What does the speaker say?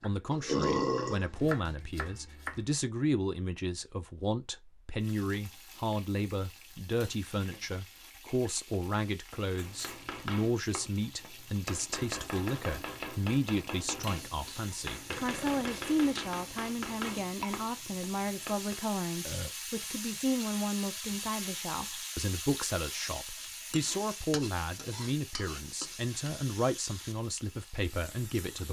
On the contrary, when a poor man appears, the disagreeable images of want, penury, hard labour, dirty furniture, coarse or ragged clothes, nauseous meat, and distasteful liquor immediately strike our fancy. Marcella had seen the shawl time and time again, and often admired its lovely colouring, which could be seen when one looked inside the shawl. As in a bookseller's shop, he saw a poor lad of mean appearance enter and write something on a slip of paper and give it to the